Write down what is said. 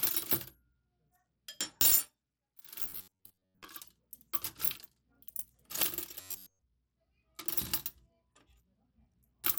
(no speech)